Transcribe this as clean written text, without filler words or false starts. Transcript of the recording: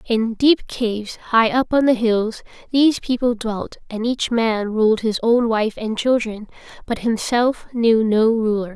In deep caves, high up on the hills, these people dwelt, and each man ruled his own wife and children, but himself knew no ruler.